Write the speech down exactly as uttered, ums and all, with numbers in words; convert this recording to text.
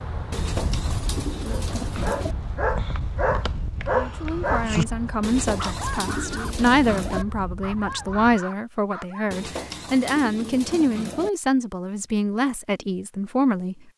Inquiries on common subjects passed, neither of them probably much the wiser for what they heard, and Anne continuing fully sensible of his being less at ease than formerly.